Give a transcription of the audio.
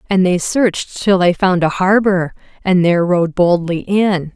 And they searched till they found a harbor, and there rowed boldly in.